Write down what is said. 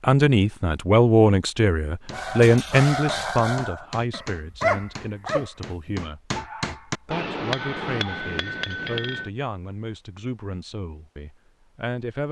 Underneath that well-worn exterior lay an endless fund of high spirits and inexhaustible humour. That rugged frame of his enclosed a young and most exuberant soul, and if ever